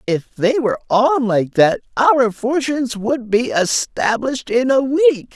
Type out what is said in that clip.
If they were all like that, our fortunes would be established in a week.